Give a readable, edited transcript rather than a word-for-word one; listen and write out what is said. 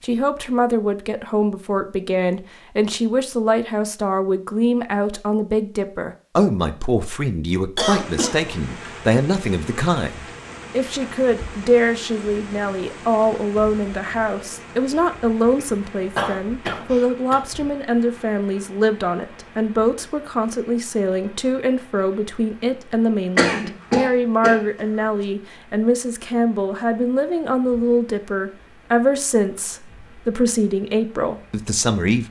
She hoped her mother would get home before it began, and she wished the lighthouse star would gleam out on the Big Dipper. Oh, my poor friend, you are quite mistaken. They are nothing of the kind. If she could, dare she leave Nellie all alone in the house. It was not a lonesome place then, for the lobstermen and their families lived on it, and boats were constantly sailing to and fro between it and the mainland. Mary, Margaret, and Nellie, and Mrs. Campbell had been living on the Little Dipper ever since the preceding April. The summer evening